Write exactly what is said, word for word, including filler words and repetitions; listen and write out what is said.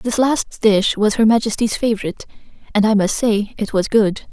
This last dish was Her Majesty's favourite, and I must say it was good.